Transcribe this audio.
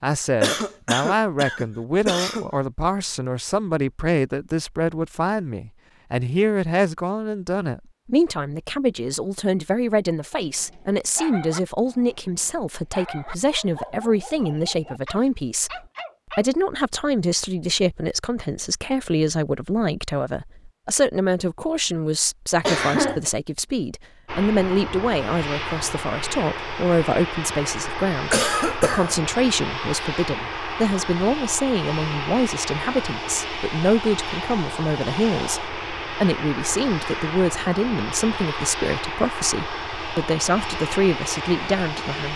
I said, now I reckon the widow or the parson or somebody prayed that this bread would find me, and here it has gone and done it. Meantime, the cabbages all turned very red in the face, and it seemed as if Old Nick himself had taken possession of everything in the shape of a timepiece. I did not have time to study the ship and its contents as carefully as I would have liked, however. A certain amount of caution was sacrificed for the sake of speed, and the men leaped away either across the forest top or over open spaces of ground. But concentration was forbidden. There has been long a saying among the wisest inhabitants that no good can come from over the hills, and it really seemed that the words had in them something of the spirit of prophecy. But this after the three of us had leaped down to the hand